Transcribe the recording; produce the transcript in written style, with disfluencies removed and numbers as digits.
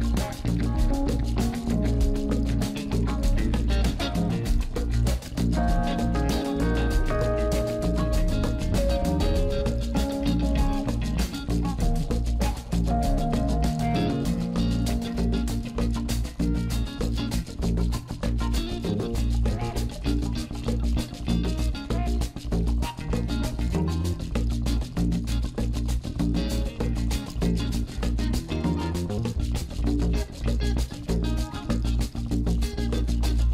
(no speech)